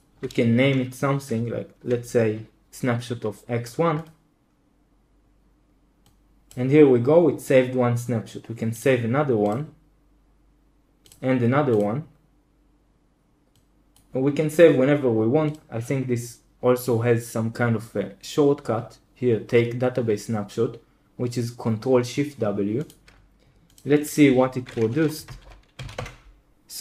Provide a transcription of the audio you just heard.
we can name it something like, let's say, snapshot of x1. And here we go, it saved one snapshot. We can save another one and another one. And we can save whenever we want. I think this also has some kind of a shortcut here, take database snapshot, which is Ctrl-Shift-W. Let's see what it produced.